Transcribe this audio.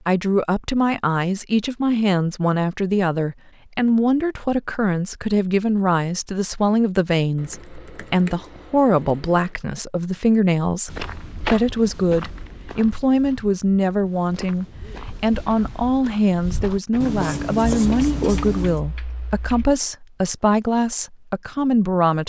I drew up to my eyes each of my hands one after the other, and wondered what occurrence could have given rise to the swelling of the veins and the horrible blackness of the fingernails. Credit was good, employment was never wanting, and on all hands there was no lack of either money or goodwill. A compass, a spyglass, a common barometer